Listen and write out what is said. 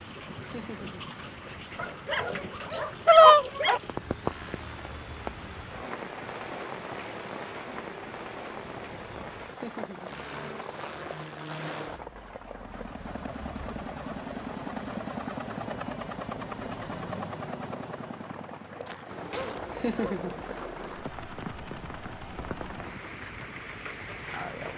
(no speech)